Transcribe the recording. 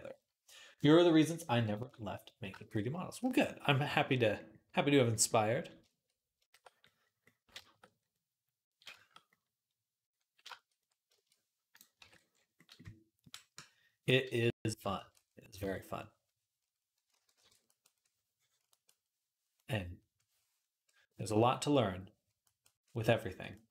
Here are the reasons I never left making 3D models. Well, good. I'm happy to have inspired. It is fun. It is very fun. And there's a lot to learn with everything.